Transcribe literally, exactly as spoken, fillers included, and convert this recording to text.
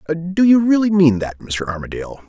Do you really mean that, Mister Armadale?